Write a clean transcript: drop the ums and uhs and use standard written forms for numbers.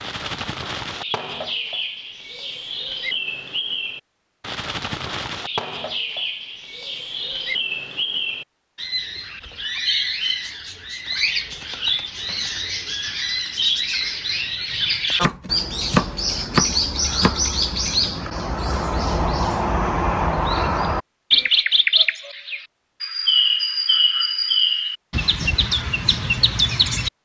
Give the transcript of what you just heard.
(no speech)